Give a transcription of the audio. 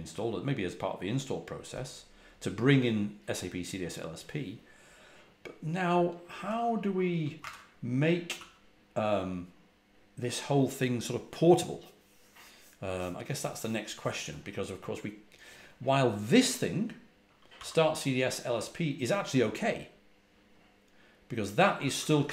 installed, maybe as part of the install process, to bring in SAP CDS LSP. But now, how do we make this whole thing sort of portable? I guess that's the next question, because of course while this thing, Start CDS LSP, is actually okay, because that is still